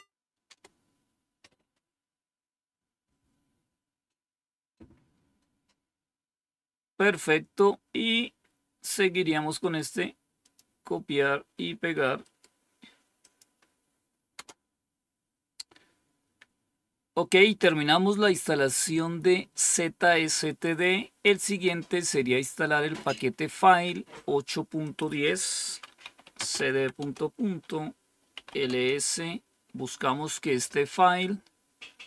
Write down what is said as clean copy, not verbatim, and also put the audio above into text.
Perfecto, y seguiríamos con este copiar y pegar. Ok, terminamos la instalación de ZSTD. El siguiente sería instalar el paquete file 8.10 cd.ls. Buscamos que este file